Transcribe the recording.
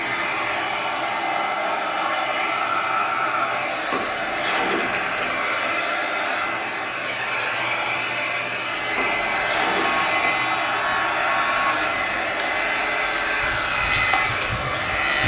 (no speech)